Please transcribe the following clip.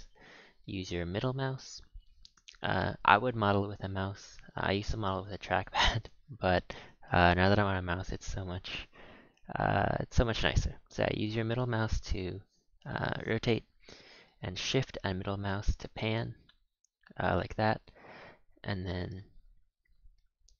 use your middle mouse. I would model with a mouse. I used to model with a trackpad, but now that I'm on a mouse, it's so much nicer. So use your middle mouse to rotate, and shift and middle mouse to pan, like that, and then